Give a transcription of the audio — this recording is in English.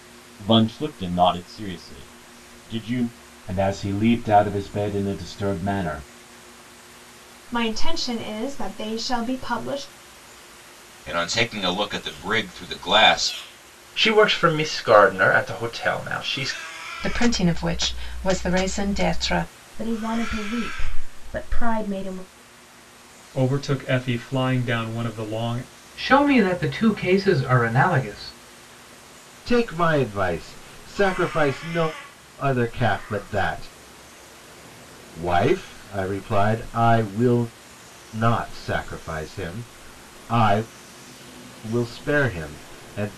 Von Schlichten nodded seriously. "Did you—" And as he leaped out of his bed in a disturbed manner, "My intention is that they shall be published." And on taking a look at the brig through the glass, "She works for Miss Gardner at the hotel now. She's—" The printing of which was the raison d'etre. But he wanted to weep, but pride made him... Overtook Effie flying down one of the long... "Show me that the two cases are analogous." "Take my advice. Sacrifice no other calf but that." "Wife," I replied, "I will not sacrifice him. I will spare him, and